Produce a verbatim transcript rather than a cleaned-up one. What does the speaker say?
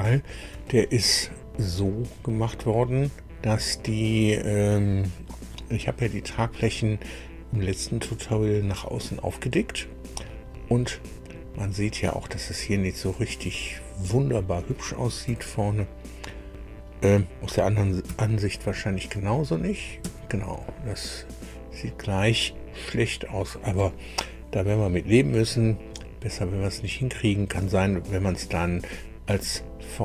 Der ist so gemacht worden, dass die, ähm, ich habe ja die Tragflächen im letzten Tutorial nach außen aufgedickt und man sieht ja auch, dass es hier nicht so richtig wunderbar hübsch aussieht vorne. Ähm, aus der anderen Ansicht wahrscheinlich genauso nicht. Genau, das sieht gleich schlecht aus, aber da werden wir mit leben müssen. Besser, wenn wir es nicht hinkriegen. Kann sein, wenn man es dann als